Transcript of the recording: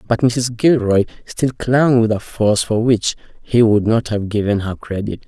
but Mrs. Gilroy still clung with a force for which he would not have given her credit.